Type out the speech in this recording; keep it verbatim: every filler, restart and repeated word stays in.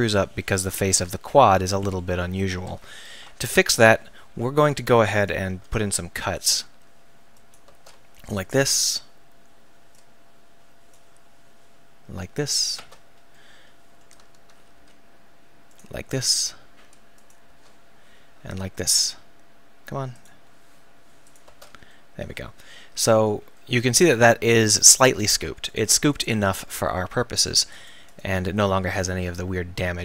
screws up because the face of the quad is a little bit unusual. To fix that, we're going to go ahead and put in some cuts like this, like this, like this, and like this. Come on. There we go. So you can see that that is slightly scooped. It's scooped enough for our purposes, and it no longer has any of the weird damage